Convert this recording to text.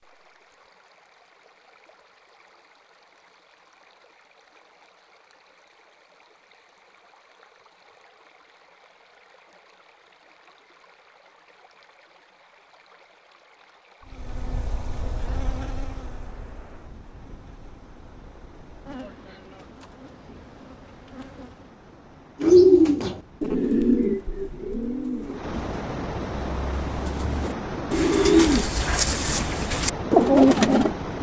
(no speech)